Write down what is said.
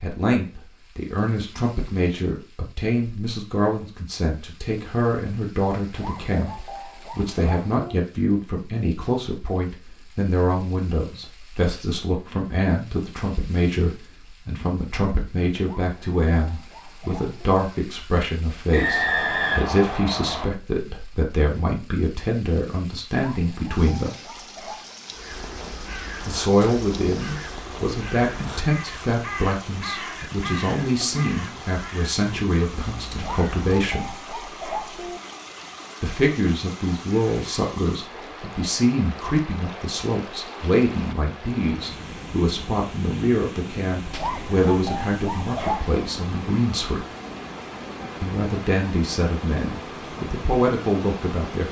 At length the earnest trumpet major obtained Mrs. Garland's consent to take her and her daughter to the camp, which they have not yet viewed from any closer point than their own windows. Festus looked from Anne to the trumpet major, and from the trumpet major back to Anne, with a dark expression of face, as if he suspected that there might be a tender understanding between them. The soil within was of that intense fat blackness which is only seen after a century of constant cultivation. The figures of these rural sutlers could be seen creeping up the slopes, laden like bees, to a spot in the rear of the camp where there was a kind of marketplace on the greensward. A rather dandy set of men, with a poetical look about their